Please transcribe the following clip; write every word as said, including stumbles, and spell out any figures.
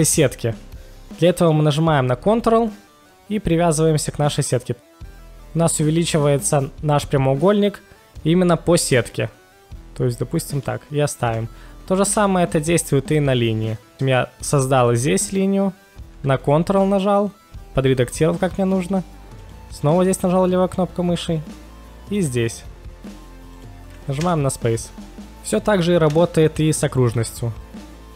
сетки. Для этого мы нажимаем на Ctrl и привязываемся к нашей сетке. У нас увеличивается наш прямоугольник именно по сетке. То есть, допустим, так, и оставим. То же самое это действует и на линии. Я создал здесь линию, на Ctrl нажал, подредактировал как мне нужно. Снова здесь нажал левая кнопка мыши. И здесь. Нажимаем на Space. Все так же и работает и с окружностью.